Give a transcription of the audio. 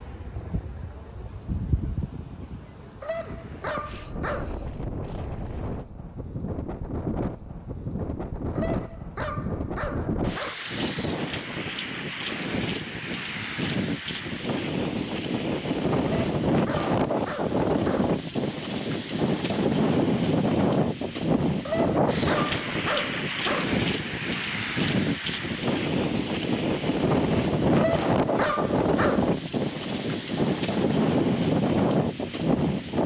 (no speech)